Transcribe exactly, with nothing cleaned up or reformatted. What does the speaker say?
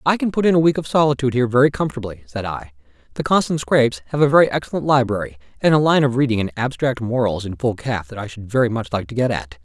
"I can put in a week of solitude here very comfortably," said I. "The Constant Scrapes have a very excellent library, and a line of reading in abstract morals in full calf that I should very much like to get at."